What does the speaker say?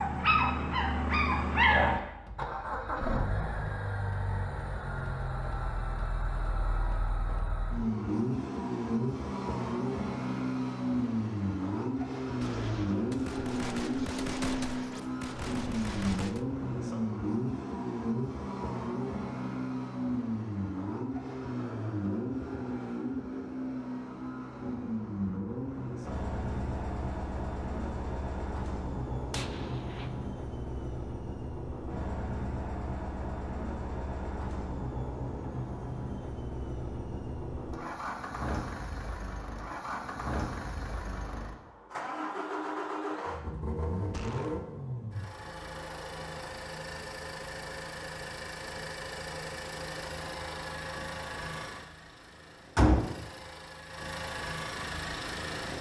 (no speech)